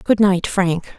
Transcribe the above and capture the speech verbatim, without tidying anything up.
Good night, Frank.